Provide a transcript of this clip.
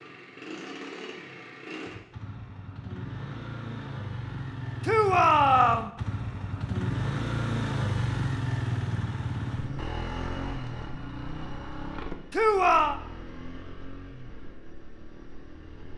(no speech)